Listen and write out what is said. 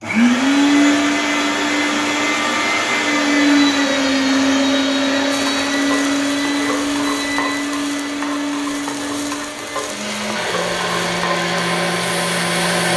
(no speech)